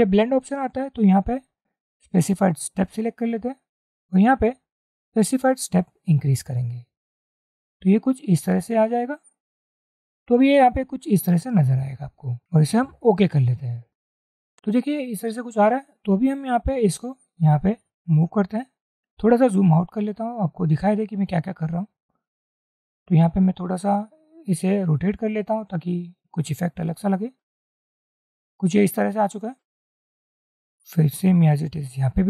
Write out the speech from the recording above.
Blend option आता है तो यहाँ पे स्पेसिफाइड स्टेप सिलेक्ट कर लेते हैं और यहाँ पे स्पेसिफाइड स्टेप इंक्रीज करेंगे तो ये कुछ इस तरह से आ जाएगा। तो अभी ये यहाँ पे कुछ इस तरह से नजर आएगा आपको और इसे हम ओके कर लेते हैं। तो देखिए इस तरह से कुछ आ रहा है। तो अभी हम यहाँ पे इसको यहाँ पे मूव करते हैं, थोड़ा सा जूम आउट कर लेता हूँ, आपको दिखाई दे कि मैं क्या क्या कर रहा हूँ। तो यहाँ पे मैं थोड़ा सा इसे रोटेट कर लेता हूँ ताकि कुछ इफेक्ट अलग सा लगे। कुछ ये इस तरह से आ चुका है। फिर सेम एज इट इज यहाँ पे भी